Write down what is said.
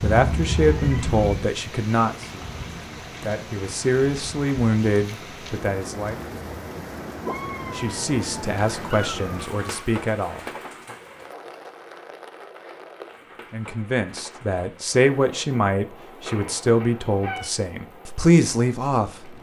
But after she had been told that she could not see, that he was seriously wounded, but that his life, she ceased to ask questions or to speak at all. And convinced that, say what she might, she would still be told the same. "Please leave off.